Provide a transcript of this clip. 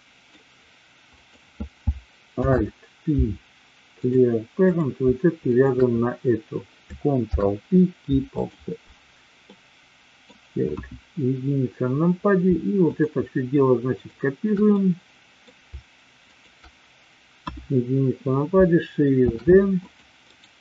Alt-P, clear parent, uite-te, iară na eto, Ctrl-P, keep offset. Единица на нампаде, и вот это все дело, значит, копируем. Единица на нампаде, Shift-D.